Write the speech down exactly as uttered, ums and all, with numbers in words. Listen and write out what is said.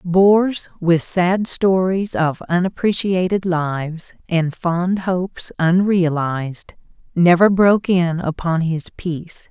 Bores with sad stories of unappreciated lives and fond hopes unrealized never broke in upon his peace.